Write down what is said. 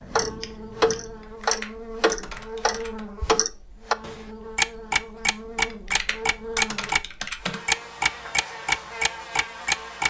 (no speech)